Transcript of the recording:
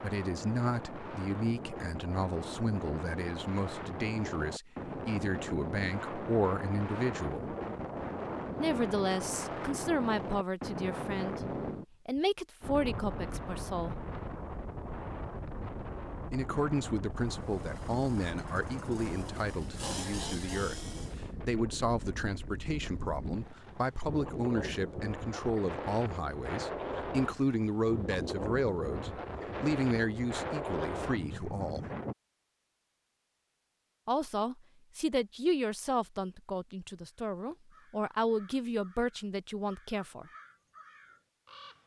but it is not the unique and novel swindle that is most dangerous either to a bank or an individual. Nevertheless, consider my poverty, dear friend, and make it 40 kopecks per soul. In accordance with the principle that all men are equally entitled to the use of the earth, they would solve the transportation problem by public ownership and control of all highways, including the roadbeds of railroads, leaving their use equally free to all. Also, see that you yourself don't go into the storeroom, or I will give you a birching that you won't care for.